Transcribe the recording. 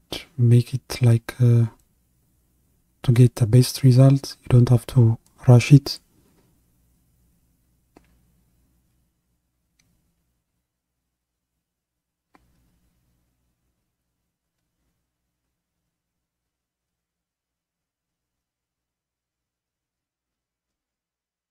make it like to get the best result. You don't have to rush it.